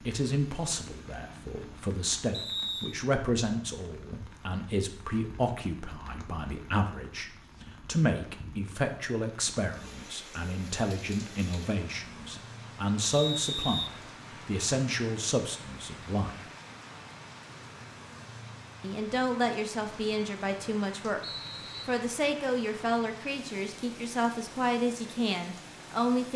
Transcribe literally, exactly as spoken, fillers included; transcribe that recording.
It is impossible, therefore, for the state, which represents all and is preoccupied by the average, to make effectual experiments and intelligent innovations, and so supply the essential substance of life. And don't let yourself be injured by too much work. For the sake of your fellow creatures, keep yourself as quiet as you can. Only